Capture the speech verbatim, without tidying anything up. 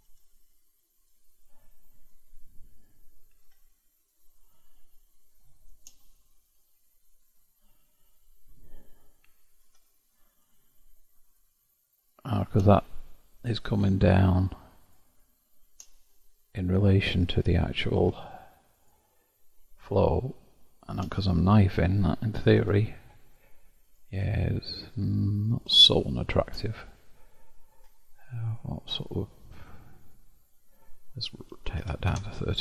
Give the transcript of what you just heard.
Because that is coming down in relation to the actual flow, and because I'm knifing, that in theory, yeah, it's not so unattractive. Uh, what sort of, let's take that down to thirty.